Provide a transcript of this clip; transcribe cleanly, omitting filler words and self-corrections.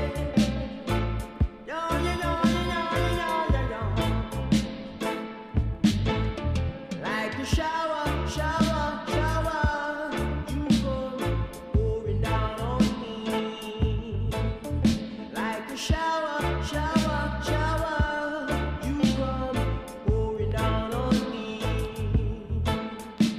(no speech)